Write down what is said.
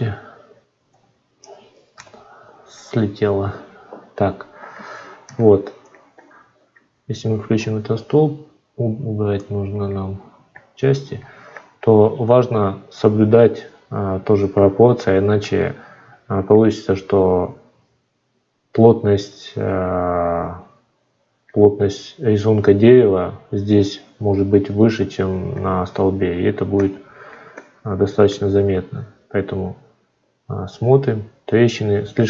слетело. Так, вот. Если мы включим этот столб, убрать нужно нам части, то важно соблюдать тоже пропорции, иначе получится, что плотность рисунка дерева здесь может быть выше, чем на столбе, и это будет достаточно заметно. Поэтому смотрим, трещины слишком